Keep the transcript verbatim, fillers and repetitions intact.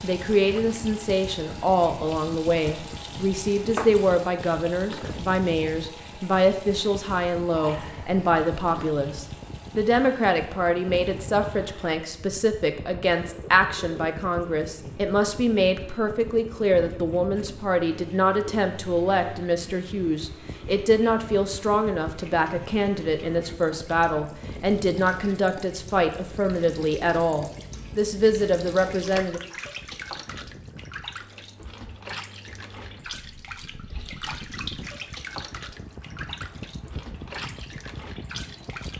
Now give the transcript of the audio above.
They created a sensation all along the way, received as they were by governors, by mayors, by officials high and low, and by the populace. The Democratic Party made its suffrage plank specific against action by Congress. It must be made perfectly clear that the Woman's Party did not attempt to elect Mister Hughes. It did not feel strong enough to back a candidate in its first battle, and did not conduct its fight affirmatively at all. This visit of the representative